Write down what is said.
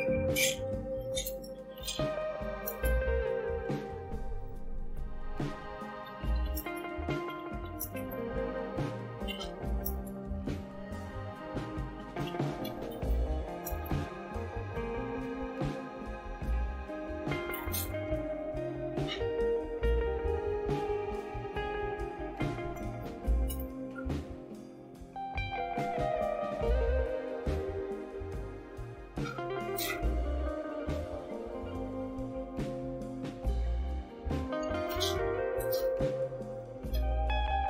(no speech)